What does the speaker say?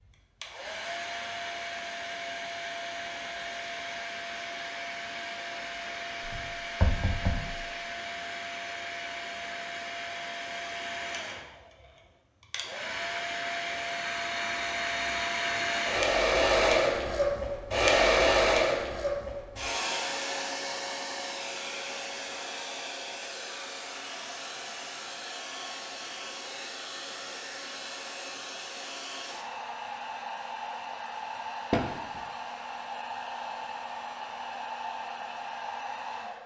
(no speech)